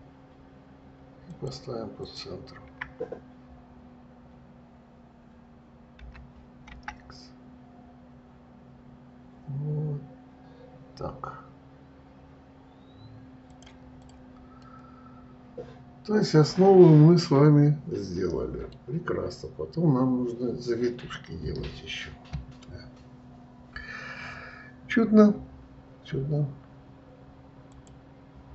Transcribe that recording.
И поставим по центру. Вот так. То есть основу мы с вами сделали. Прекрасно. Потом нам нужно завитушки делать еще. Да. Чудно. Чудно.